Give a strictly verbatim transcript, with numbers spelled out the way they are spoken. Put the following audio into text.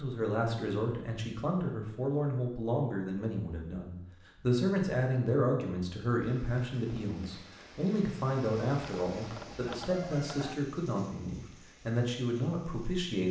This was her last resort, and she clung to her forlorn hope longer than many would have done, the servants adding their arguments to her impassioned appeals, only to find out after all that the steadfast sister could not be moved, and that she would not propitiate